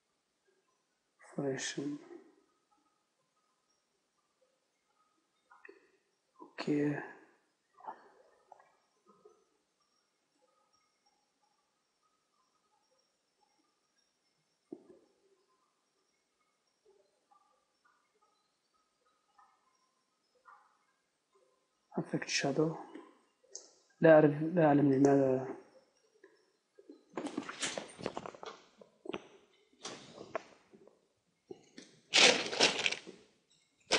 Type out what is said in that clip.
freshen. Okay. affect shadow. لا أعلم لماذا